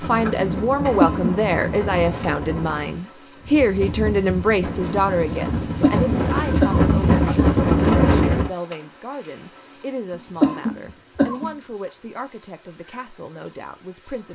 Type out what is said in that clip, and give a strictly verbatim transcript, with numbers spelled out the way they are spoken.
find as warm a welcome there as I have found in mine." Here he turned and embraced his daughter again, and if his eye travelled over her shoulder in the direction of Belvane's garden, it is a small matter, and one for which the architect of the castle, no doubt, was principally responsible.